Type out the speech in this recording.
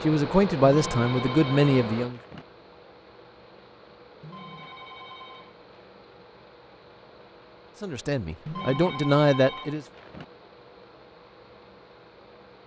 She was acquainted by this time with a good many of the young... Understand me. I don't deny that it is...